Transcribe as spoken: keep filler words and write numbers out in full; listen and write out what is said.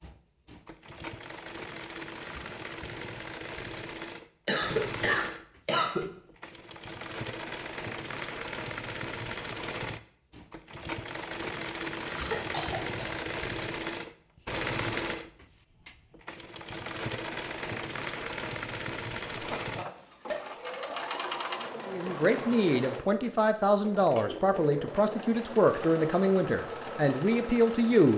Great need of twenty-five thousand dollars properly to prosecute its work during the coming winter, and we appeal to you,